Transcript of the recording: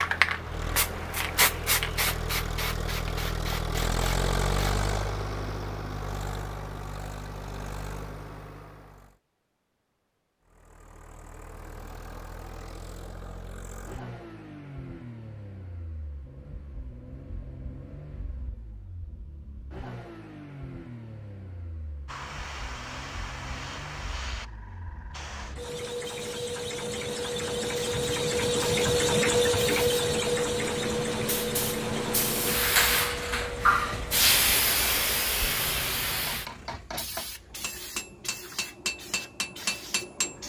(no speech)